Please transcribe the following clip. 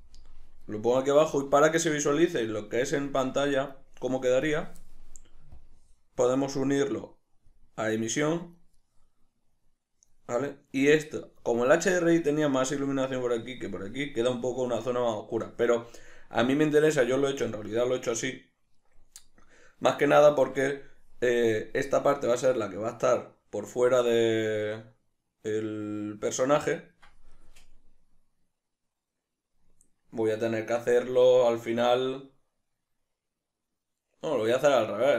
Lo pongo aquí abajo y para que se visualice lo que es en pantalla, cómo quedaría, podemos unirlo a emisión, ¿vale? Y esto, como el HDRI tenía más iluminación por aquí que por aquí, queda un poco una zona más oscura, pero a mí me interesa, yo lo he hecho, en realidad lo he hecho así, más que nada porque esta parte va a ser la que va a estar por fuera de el personaje. Voy a tener que hacerlo al final. No, lo voy a hacer al revés.